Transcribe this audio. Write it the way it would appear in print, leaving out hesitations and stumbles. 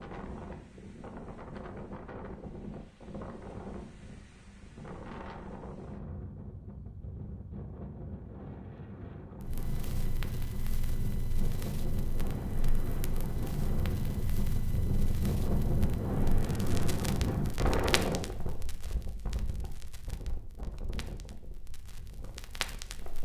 (no speech)